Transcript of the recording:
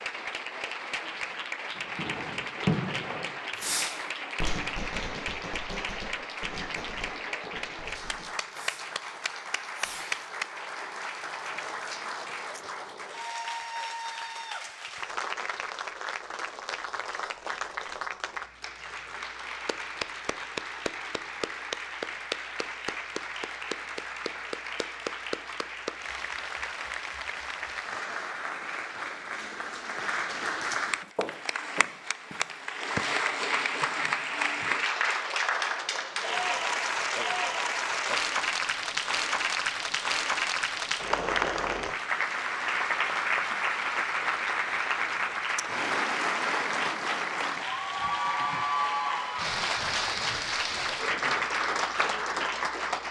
(no speech)